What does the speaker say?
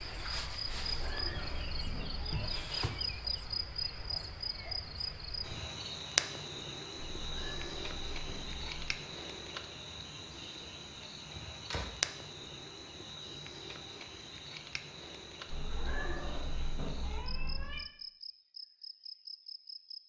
(no speech)